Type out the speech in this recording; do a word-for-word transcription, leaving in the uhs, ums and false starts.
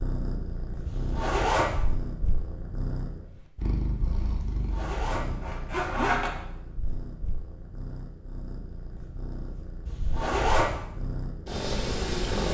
(no speech)